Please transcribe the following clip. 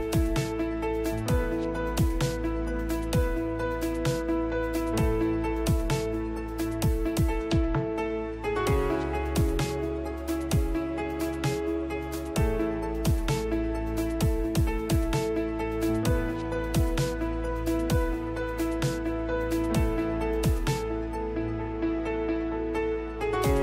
(no speech)